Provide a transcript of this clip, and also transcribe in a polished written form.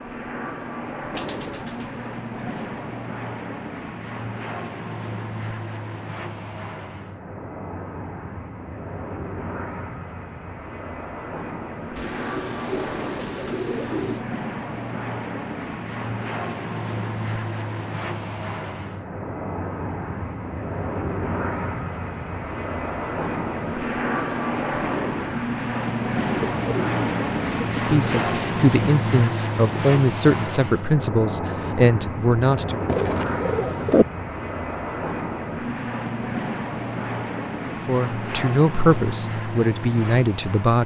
Species through the influence of only certain separate principles, and were not to therefore to no purpose would it be united to the body.